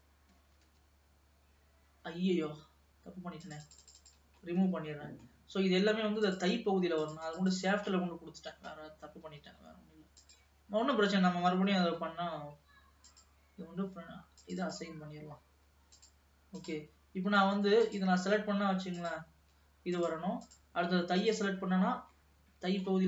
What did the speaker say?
ஐயோ தப்பு பண்ணிட்டேன், ரிமூவ் பண்ணிடுறேன். ஸோ இது எல்லாமே வந்து இந்த தை பகுதியில் வரணும். அது கொண்டு ஷாஃப்டில் கொண்டு கொடுத்துட்டேன், வேறு தப்பு பண்ணிட்டேன். வேறு ஒன்றும் இல்லை, ஒன்றும் பிரச்சனை. நம்ம மறுபடியும் அதை பண்ணால் இது வந்து இதை அசைன் பண்ணிடலாம். ஓகே, இப்போ நான் வந்து இதை நான் செலக்ட் பண்ணால் வச்சுங்களேன், இது வரணும். அடுத்தது தையை செலக்ட் பண்ணேன்னா தை பகுதியில்